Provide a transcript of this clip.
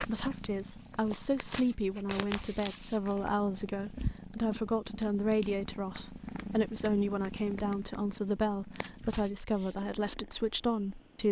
The fact is, I was so sleepy when I went to bed several hours ago that I forgot to turn the radiator off, and it was only when I came down to answer the bell that I discovered I had left it switched on.